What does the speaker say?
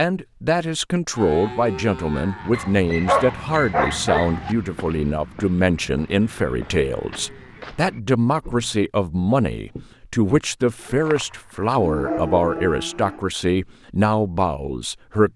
And that is controlled by gentlemen with names that hardly sound beautiful enough to mention in fairy tales. That democracy of money to which the fairest flower of our aristocracy now bows her